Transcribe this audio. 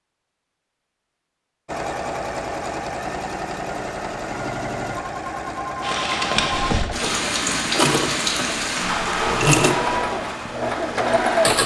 (no speech)